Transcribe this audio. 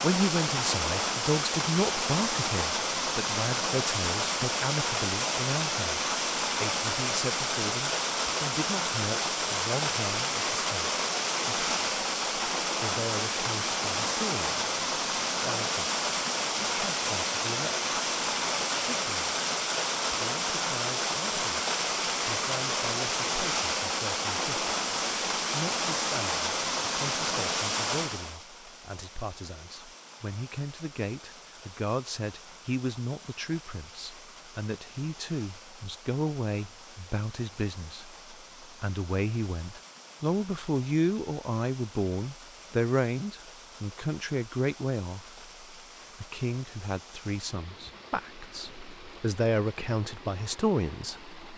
When he went inside, the dogs did not bark at him, but wagged their tails quite amicably around him, ate what he set before them, and did not hurt one hair of his head. Although I was counted by historians as arrogant, I can't consider that should be. The Olympic Trials are finished, confirmed by letter patent in 1350, notwithstanding the contestation of Voldemar and his partisans. When he came to the gate, the guard said he was not the true prince, and that he too must go away about his business. And away he went. Long before you or I were born, there reigned, in a country a great way off, a king who had 3 sons. Facts, as they are recounted by historians,